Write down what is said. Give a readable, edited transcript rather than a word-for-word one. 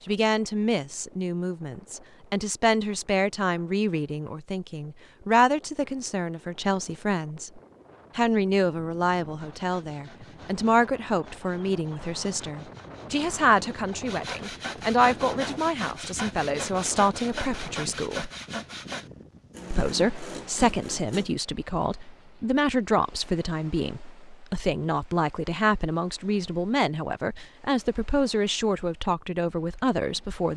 She began to miss new movements, and to spend her spare time rereading or thinking, rather to the concern of her Chelsea friends. Henry knew of a reliable hotel there, and Margaret hoped for a meeting with her sister. She has had her country wedding, and I've got rid of my house to some fellows who are starting a preparatory school. Poser, seconds him, it used to be called. The matter drops for the time being. A thing not likely to happen amongst reasonable men, however, as the proposer is sure to have talked it over with others before